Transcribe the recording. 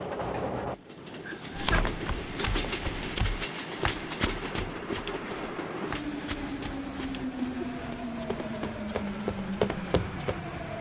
(no speech)